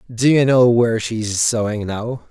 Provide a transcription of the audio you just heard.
Do you know where she's sewing now?